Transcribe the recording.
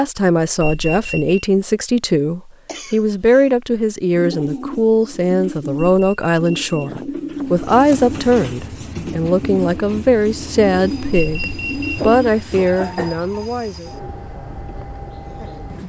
Last time I saw Jeff in 1862, he was buried up to his ears in the cool sands of the Roanoke Island shore, with eyes upturned, and looking like a very sad pig, but I fear none the wiser.